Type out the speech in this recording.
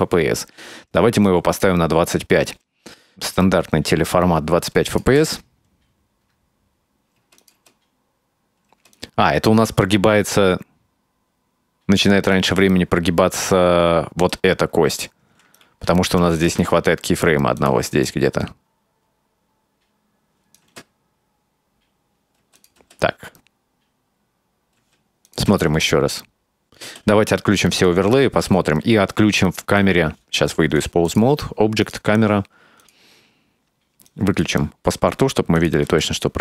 FPS. Давайте мы его поставим на 25. Стандартный телеформат 25 FPS. Это у нас прогибается... Начинает раньше времени прогибаться вот эта кость. Потому что у нас здесь не хватает кейфрейма одного здесь где-то. Так. Смотрим еще раз. Давайте отключим все оверлеи, посмотрим. И отключим в камере. Сейчас выйду из Pose Mode. Object, камера. Выключим паспорту, чтобы мы видели точно, что происходит.